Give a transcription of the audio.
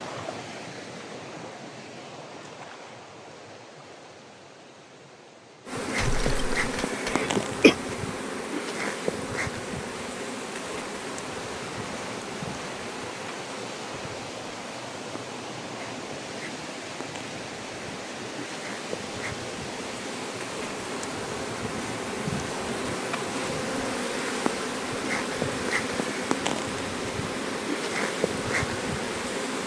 (no speech)